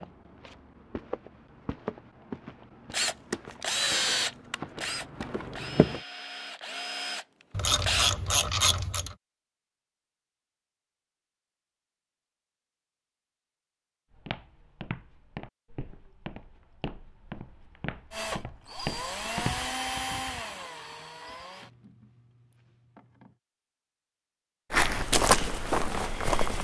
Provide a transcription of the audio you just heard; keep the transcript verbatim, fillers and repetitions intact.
(no speech)